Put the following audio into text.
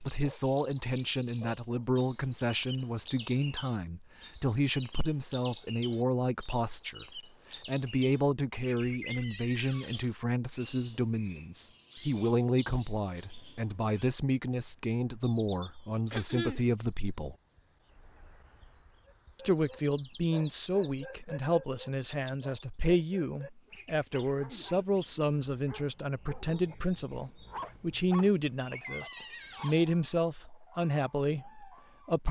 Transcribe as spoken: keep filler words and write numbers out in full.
but his sole intention in that liberal concession was to gain time till he should put himself in a warlike posture, and be able to carry an invasion into Francis's dominions. He willingly complied, and by this meekness gained the more on the sympathy of the people. Mister Wickfield, being so weak and helpless in his hands as to pay you, afterwards, several sums of interest on a pretended principal, which he knew did not exist, made himself, unhappily, a